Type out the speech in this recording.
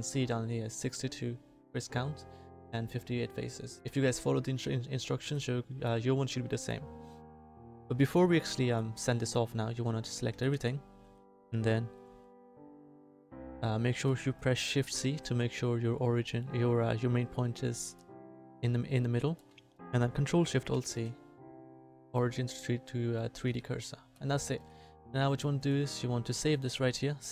see down here 62 wrist count and 58 faces. If you guys follow the instructions, your one should be the same. But before we actually send this off now, you want to select everything, and then make sure you press Shift C to make sure your origin, your main point is in the middle, and then Control Shift Alt C, origin to 3D cursor, and that's it. Now what you want to do is you want to save this right here.